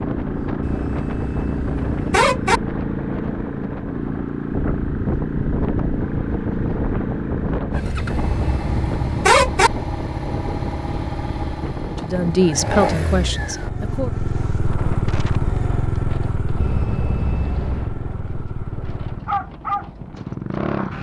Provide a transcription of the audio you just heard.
Dundee's pelting questions.